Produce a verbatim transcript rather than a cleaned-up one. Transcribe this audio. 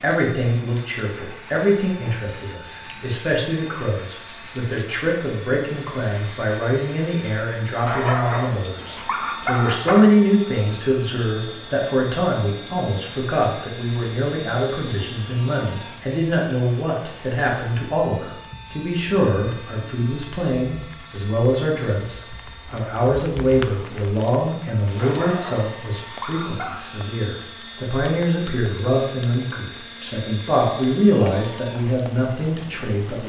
Everything looked cheerful. Everything interested us, especially the crows, with their trick of breaking clams by rising in the air and dropping them on the boulders. There were so many new things to observe that for a time we almost forgot that we were nearly out of provisions and money, and did not know what had happened to Oliver. To be sure, our food was plain, as well as our dress. Our hours of labor were long, and the labor itself was frequently severe. The pioneers appeared rough and uncouth. Second thought, we realized that we had nothing to trade but